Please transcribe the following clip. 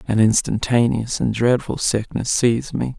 An instantaneous and dreadful sickness seized me.